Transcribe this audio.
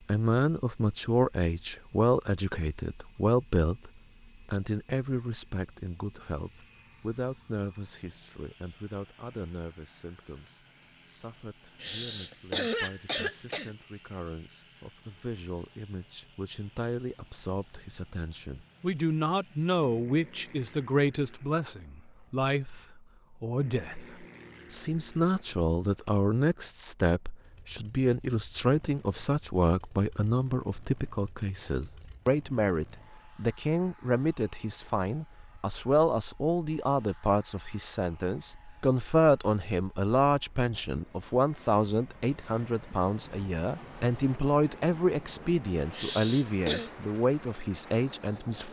A man of mature age, well-educated, well-built, and in every respect in good health, without nervous history and without other nervous symptoms, suffered vehemently by the consistent recurrence of a visual image which entirely absorbed his attention. We do not know which is the greatest blessing, life or death. It seems natural that our next step should be an illustrating of such work by a number of typical cases. Great merit. The king remitted his fine, as well as all the other parts of his sentence, conferred on him a large pension of 1,800 pounds a year, and employed every expedient to alleviate the weight of his age and misfortune.